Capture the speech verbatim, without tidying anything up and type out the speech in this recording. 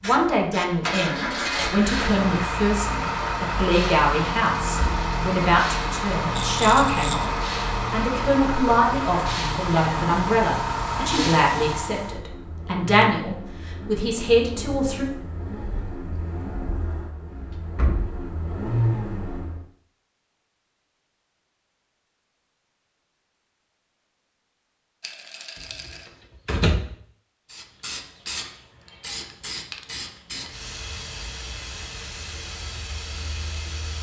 One day Daniel M went to Colonel McPherson at Blair Gowrie House. When about to return, a shower came on, and the Colonel politely offered him the loan of an umbrella, which he gladly accepted, and Daniel, with his head two or three